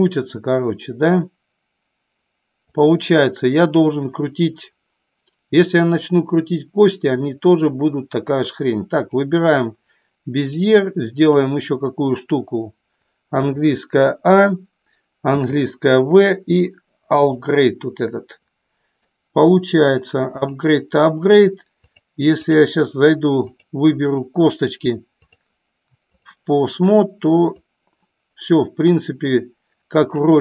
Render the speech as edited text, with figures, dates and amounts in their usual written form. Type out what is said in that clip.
крутится, короче, да? Получается, я должен крутить. Если я начну крутить кости, они тоже будут такая же хрень. Так, выбираем Безьер, сделаем еще какую штуку. Английская А, английская В и апгрейд вот этот. Получается, апгрейд-то апгрейд. Если я сейчас зайду, выберу косточки в POS Mode, то все, в принципе, как в роли.